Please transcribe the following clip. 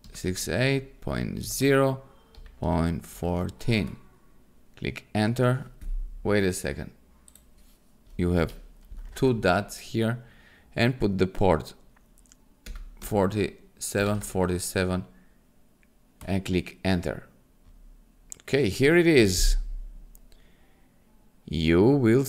68.0.14. Click enter. Wait a second. You have 2 dots here and put the port 4747 and click enter. Okay, here it is. You will